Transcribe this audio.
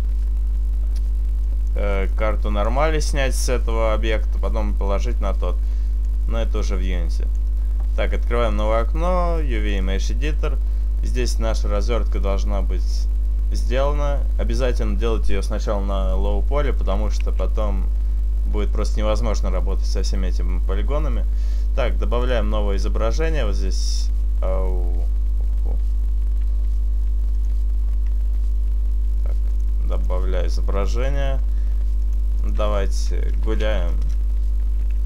карту нормали снять с этого объекта, потом положить на тот. Но это уже в Unity. Так, открываем новое окно, UV Mesh Editor. Здесь наша развертка должна быть сделана. Обязательно делайте ее сначала на low поле, потому что потом будет просто невозможно работать со всеми этими полигонами. Так, добавляем новое изображение. Вот здесь... Так, добавляю изображение. Давайте гуляем